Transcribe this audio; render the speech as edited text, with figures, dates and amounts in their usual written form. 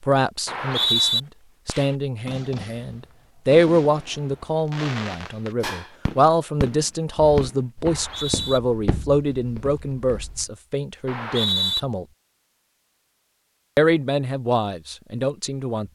Perhaps from the casement, standing hand in hand, they were watching the calm moonlight on the river, while from the distant halls the boisterous revelry floated in broken bursts of faint-heard din and tumult. Married men have wives, and don't seem to want